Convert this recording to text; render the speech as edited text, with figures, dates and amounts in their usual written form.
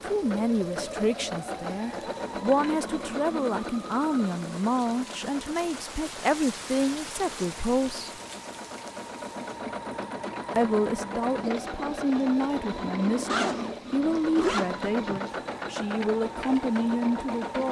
Too many restrictions there. One has to travel like an army on the march and may expect everything except repose. Evel is doubtless passing the night with my mistress. He will leave her at daybreak. She will accompany him to the door.